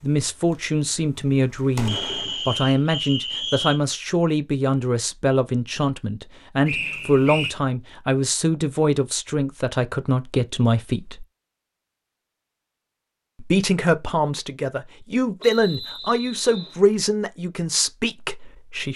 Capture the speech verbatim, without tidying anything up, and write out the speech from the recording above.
The misfortune seemed to me a dream, but I imagined that I must surely be under a spell of enchantment, and for a long time I was so devoid of strength that I could not get to my feet. Beating her palms together, "You villain! Are you so brazen that you can speak?" she